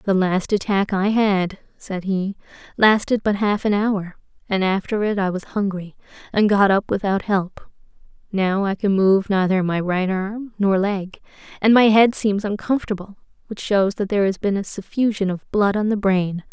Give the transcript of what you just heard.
"The last attack I had," said he, "lasted but half an hour, and after it I was hungry, and got up without help. Now I can move neither my right arm nor leg, and my head seems uncomfortable, which shows that there has been a suffusion of blood on the brain.